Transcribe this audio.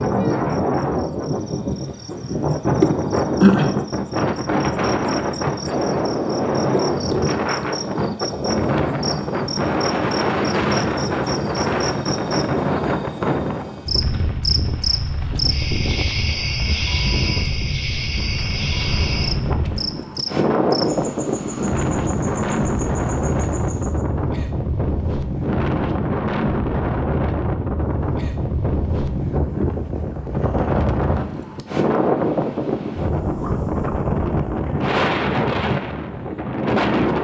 (no speech)